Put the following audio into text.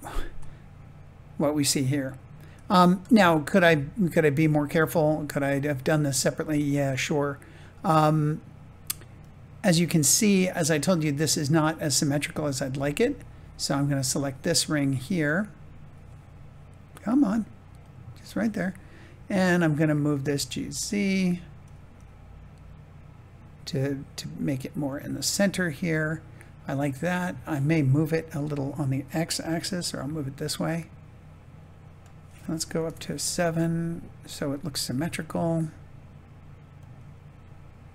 what we see here. Now, could I be more careful? Could I have done this separately? Yeah, sure. As you can see, as I told you, this is not as symmetrical as I'd like it. So I'm going to select this ring here. Come on, just right there. And I'm going to move this GZ to make it more in the center here. I like that. I may move it a little on the x-axis, or I'll move it this way. Let's go up to 7 so it looks symmetrical.